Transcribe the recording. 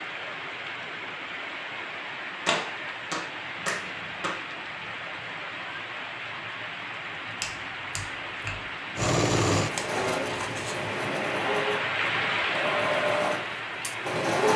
(no speech)